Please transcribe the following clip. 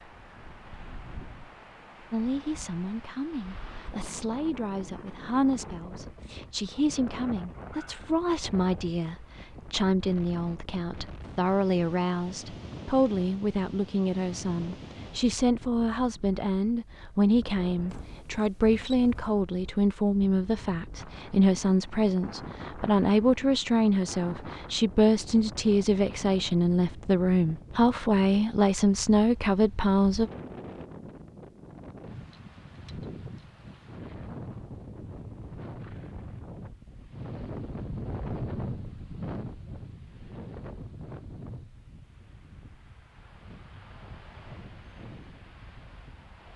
Lily hears someone coming. A sleigh drives up with harness bells. She hears him coming. "That's right, my dear," chimed in the old Count, thoroughly aroused. Coldly, without looking at her son, she sent for her husband and, when he came, tried briefly and coldly to inform him of the fact in her son's presence, but unable to restrain herself, she burst into tears of vexation and left the room. Halfway lay some snow-covered piles of